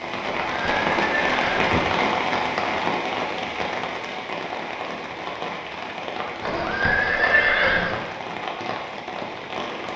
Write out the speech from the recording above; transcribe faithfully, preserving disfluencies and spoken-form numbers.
(no speech)